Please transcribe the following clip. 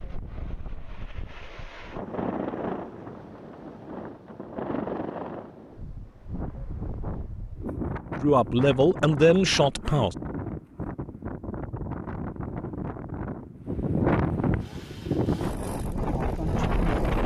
Drew up level and then shot past.